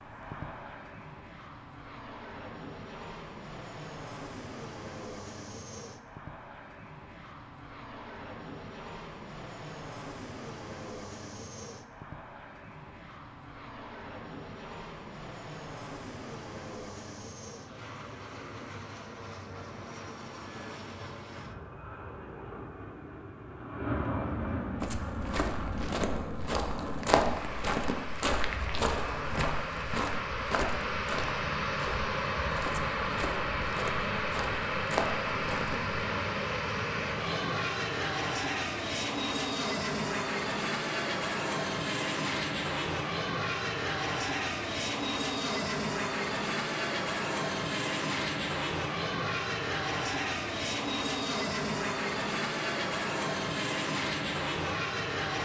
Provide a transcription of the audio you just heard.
(no speech)